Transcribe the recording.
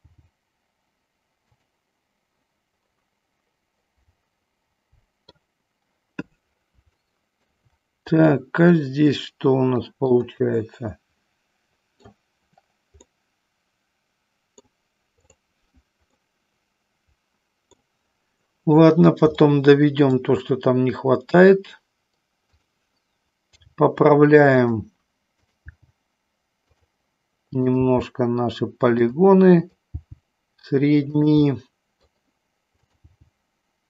Так, а здесь что у нас получается? Ладно, потом доведем то, что там не хватает. Поправляем немножко наши полигоны средние.